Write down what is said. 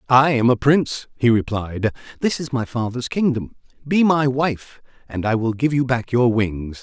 "I am a prince," he replied. "This is my father's kingdom. Be my wife, and I will give you back your wings."